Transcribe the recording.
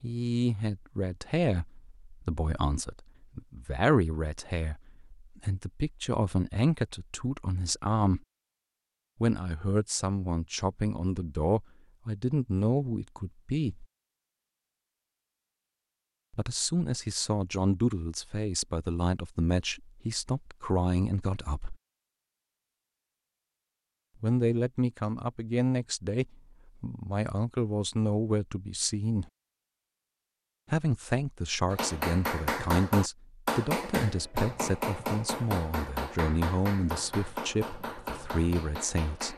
"He had red hair," the boy answered. "Very red hair, and the picture of an anchor tattooed on his arm. When I heard someone chopping on the door, I didn't know who it could be." But as soon as he saw John Doolittle's face by the light of the match, he stopped crying and got up. "When they let me come up again next day, my uncle was nowhere to be seen." Having thanked the sharks again for their kindness, the doctor and his pet set off once more on their journey home in the swift ship with the 3 red sails.